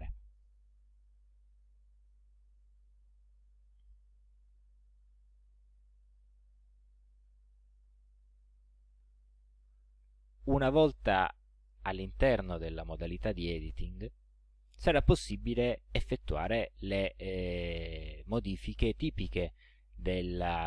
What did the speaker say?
Una volta all'interno della modalità di editing sarà possibile effettuare le modifiche tipiche della